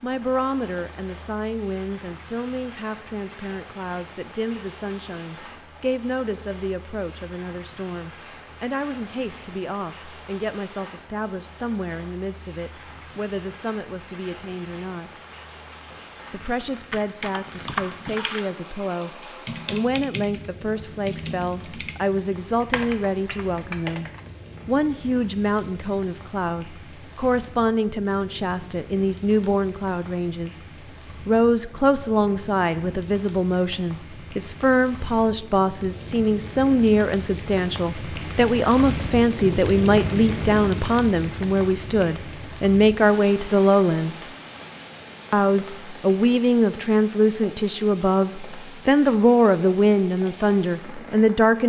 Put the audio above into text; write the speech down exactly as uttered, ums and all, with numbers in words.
My barometer and the sighing winds and filmy, half-transparent clouds that dimmed the sunshine gave notice of the approach of another storm, and I was in haste to be off and get myself established somewhere in the midst of it, whether the summit was to be attained or not. The precious bread sack was placed safely as a pillow, and when at length the first flakes fell, I was exultingly ready to welcome them. One huge mountain cone of cloud, corresponding to Mount Shasta in these newborn cloud ranges, rose close alongside with a visible motion, its firm, polished bosses seeming so near and substantial that we almost fancied that we might leap down upon them from where we stood and make our way to the lowlands. Clouds, a weaving of translucent tissue above, then the roar of the wind and the thunder, and the darkening